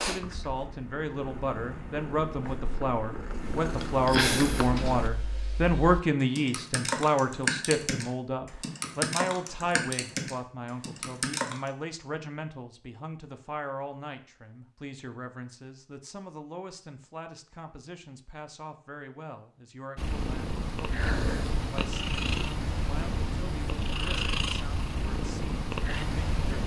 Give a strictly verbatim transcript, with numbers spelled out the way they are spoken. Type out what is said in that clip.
Put in salt and very little butter, then rub them with the flour. Wet the flour with lukewarm water. Then work in the yeast and flour till stiff and mold up. Let my old tie wig, quoth my Uncle Toby, and my laced regimentals be hung to the fire all night, Trim. Please your reverences, that some of the lowest and flattest compositions pass off very well, as Yorick told my Uncle Toby. My Uncle Toby looked brisk and sounded for it seemed.